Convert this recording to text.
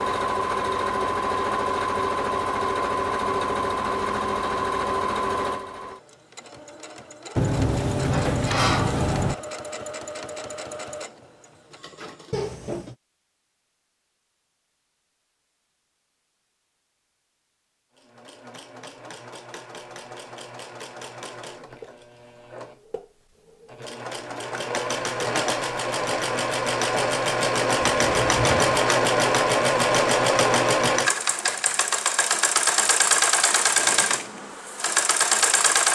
(no speech)